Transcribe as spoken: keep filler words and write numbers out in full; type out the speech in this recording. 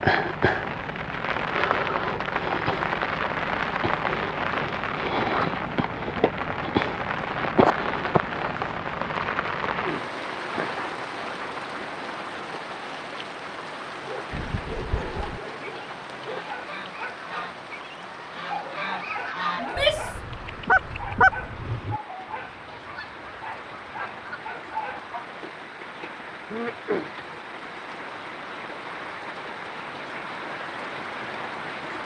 (no speech)